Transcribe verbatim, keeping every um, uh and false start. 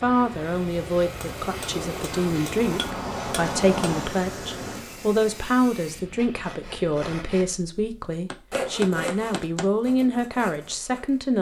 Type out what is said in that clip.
Father only avoid the clutches of the demon drink by taking the pledge. All those powders the drink habit cured in Pearson's Weekly, she might now be rolling in her carriage second to none.